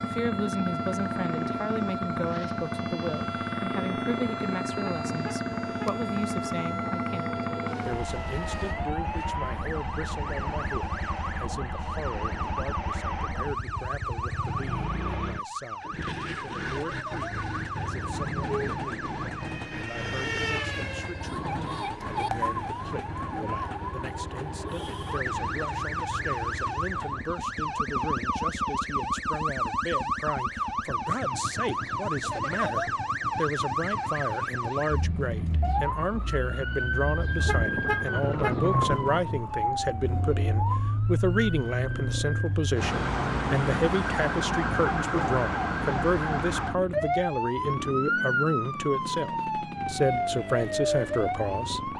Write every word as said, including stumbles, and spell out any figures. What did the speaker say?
fear of losing his bosom friend entirely made him go at his books with a will, and having proved that he could master the lessons, what was the use of saying, I can't? There was an instant during which my hair bristled on my head, as in the horror of the darkness I prepared to grapple with the being on my side. The door creaked, as if someone had moved, and I heard the footsteps retreat, and again the click of the ladder. The next instant, there was a rush on the stairs, and Linton burst into the room just as he had sprung out of bed, crying, "For God's sake, what is the matter?" There was a bright fire in the large grate. An armchair had been drawn up beside it, and all my books and writing things had been put in, with a reading lamp in the central position, and the heavy tapestry curtains were drawn, converting this part of the gallery into a room to itself, said Sir Francis after a pause.